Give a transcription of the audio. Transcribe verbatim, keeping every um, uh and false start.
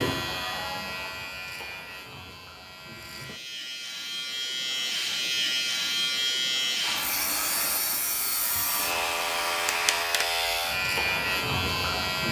(no speech)